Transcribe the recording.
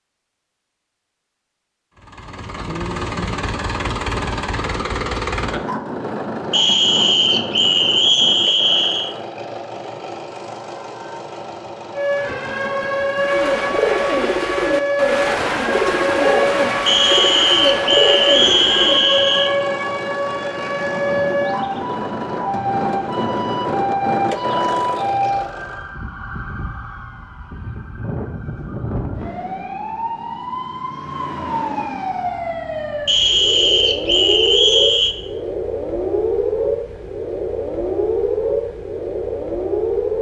(no speech)